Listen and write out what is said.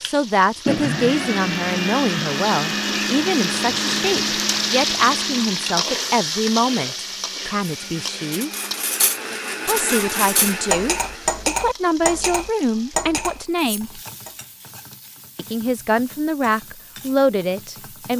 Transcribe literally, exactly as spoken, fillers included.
So that with his gazing on her and knowing her well, even in such a shape, yet asking himself at every moment, can it be she? I'll see what I can do. What number is your room, and what name? Taking his gun from the rack, loaded it, and